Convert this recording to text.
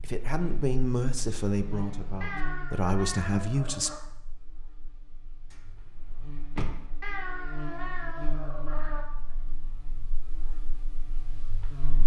If it hadn't been mercifully brought about that I was to have you to...